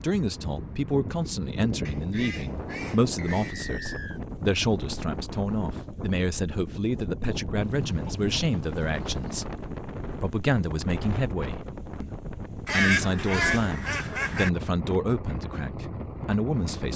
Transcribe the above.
During this talk, people were constantly entering and leaving, most of them officers, their shoulder straps torn off. The mayor said hopefully that the Petrograd regiments were ashamed of their actions. Propaganda was making headway. An inside door slammed, then the front door opened a crack, and a woman's face